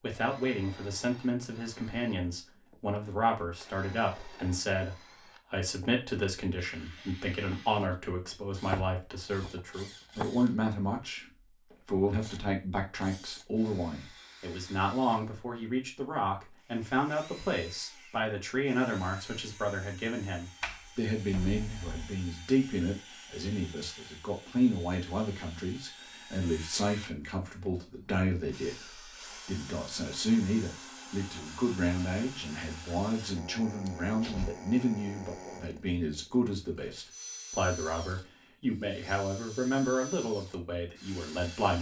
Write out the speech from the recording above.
Without waiting for the sentiments of his companions, one of the robbers started up and said, "I submit to this condition, and think it an honor to expose my life to serve the truth." "It won't matter much, for we'll have to take back tracks all the way." It was not long before he reached the rock, and found out the place by the tree and other marks which his brother had given him. There had been men who had been as deep in it as any of us that had got clean away to other countries and lived safe and comfortable to the day of their death. Didn't die so soon either. Lived to a good round age and had wives and children round them that never knew but what they'd been as good as the best. Replied the robber, "You may, however, remember a little of the way that you were led blind